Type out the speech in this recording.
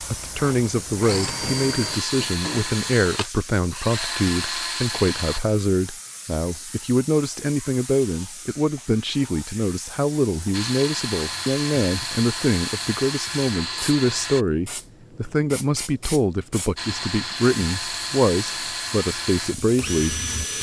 At the turnings of the road, he made his decision with an air of profound promptitude, and quite haphazard. Now, if you had noticed anything about him, it would have been chiefly to notice how little he was noticeable. Young man, and the thing of the greatest moment to this story, the thing that must be told if the book is to be written, was, let us face it bravely,